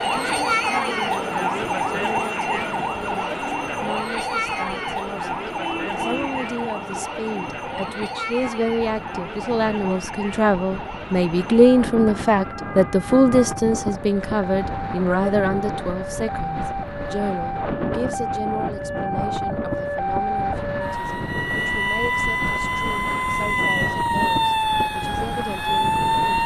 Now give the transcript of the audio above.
Some idea of the speed at which these very active little animals can travel may be gleaned from the fact that the full distance has been covered in rather under 12 seconds. Journal gives a general explanation of the phenomenon of hypnotism, which we may accept as true so far as it goes, which is evidently incomplete.